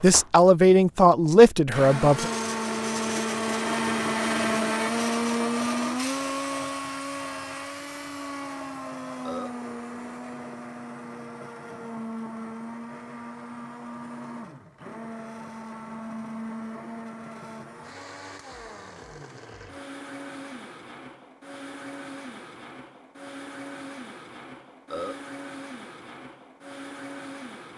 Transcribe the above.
This elevating thought lifted her above